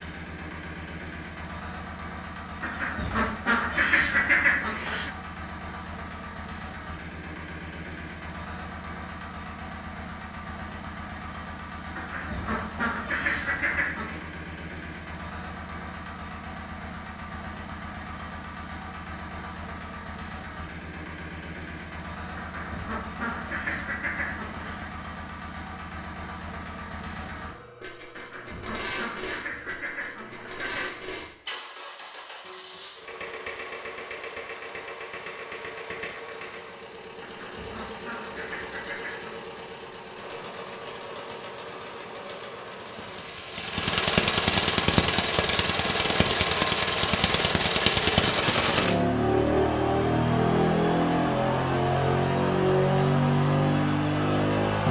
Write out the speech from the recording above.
(no speech)